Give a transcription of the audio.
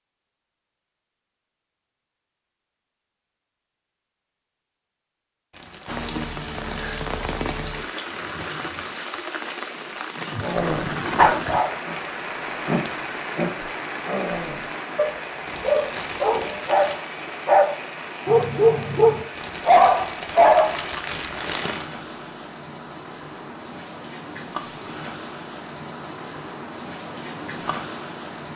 (no speech)